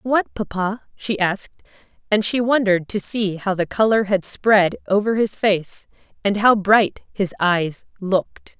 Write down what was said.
"What, Papa?" she asked, and she wondered to see how the color had spread over his face and how bright his eyes looked.